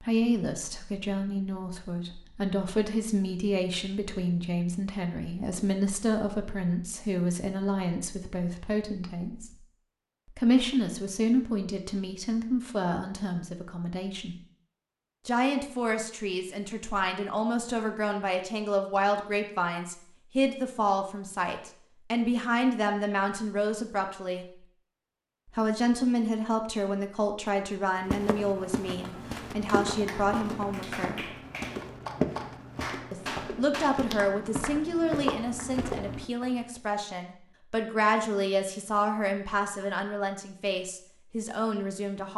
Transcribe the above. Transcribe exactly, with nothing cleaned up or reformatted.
Hyalus took a journey northward, and offered his mediation between James and Henry as minister of a prince who was in alliance with both potentates. Commissioners were soon appointed to meet and confer on terms of accommodation. Giant forest trees, intertwined and almost overgrown by a tangle of wild grapevines, hid the fall from sight, and behind them the mountain rose abruptly. How a gentleman had helped her when the colt tried to run and the mule was mean, and how she had brought him home with her. Looked up at her with a singularly innocent and appealing expression, but gradually, as he saw her impassive and unrelenting face, his own resumed a